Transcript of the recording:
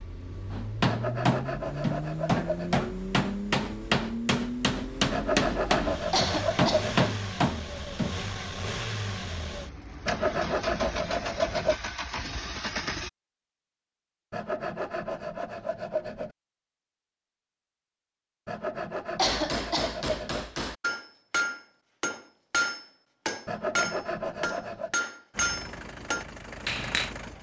(no speech)